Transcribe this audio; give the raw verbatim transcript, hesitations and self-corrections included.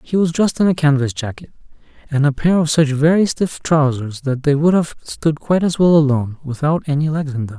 He was dressed in a canvas jacket, and a pair of such very stiff trousers that they would have stood quite as well alone, without any legs in them.